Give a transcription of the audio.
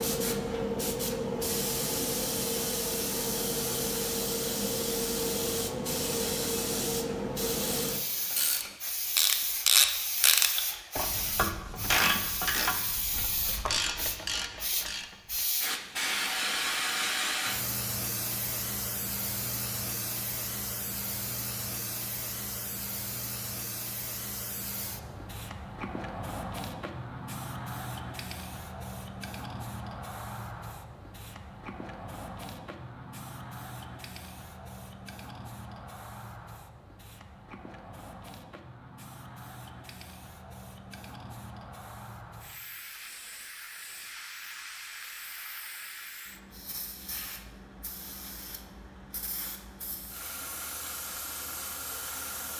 (no speech)